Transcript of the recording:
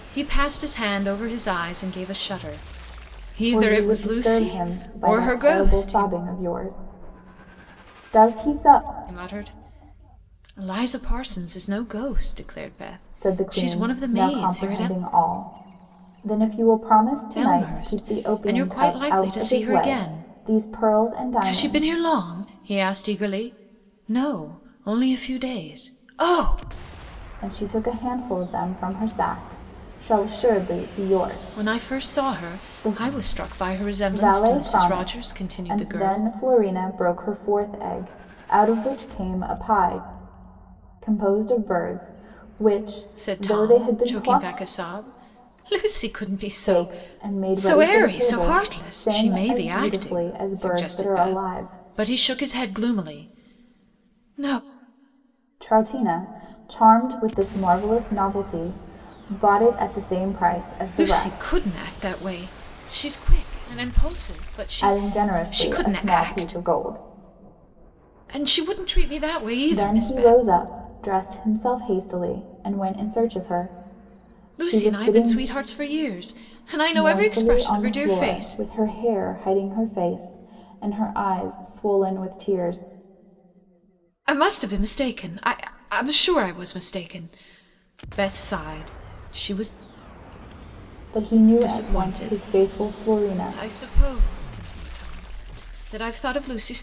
He passed his hand over his eyes and gave a shudder. Either it was Lucy or her ghost. Sobbing of yours. Does he sup? He muttered. Eliza Parsons is no ghost, declared Beth. Said the Queen, she's one of the maids here at all. Then if you will promise tonight to keep the opium and you're quite likely to see her again. These pearls and diamonds. Has she been here long? He asked eagerly. No, only a few days. Oh! And she took a handful of them from her sack. Shall assuredly be yours. When I first saw her, I was struck by her resemblance to Mrs. Rogers, continued the girl. And then Florina broke her 4th egg, out of which came a pie composed of birds, which, said Tom, though they had been choking back a sob, Lucy couldn't be so airy, so heartless. She may be acting, suggested Beth. But he shook his head gloomily. No. Troutina, charmed with this marvelous novelty, bought it at the same price as the rest. Lucy couldn't act that way. She's quick and impulsive, but she couldn't act. Piece of gold. And she wouldn't treat me that way either, Then Miss Beth. Rose up, dressed himself hastily, and went in search of her. Lucy and I have been sweethearts for years, and I know every expression of her dear face. With her hair hiding her face, and her eyes swollen with tears. I must have been mistaken. I'm sure I was mistaken. Beth sighed. She was But he knew disappointed. His faithful Florina. I suppose, continued Tom, that I've thought of Lucy